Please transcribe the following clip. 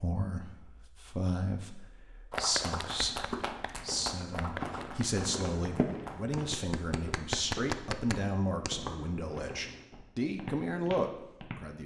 4, 5, 6, 7. He said slowly, wetting his finger and making straight up and down marks on the window ledge. Dee, come here and look, cried the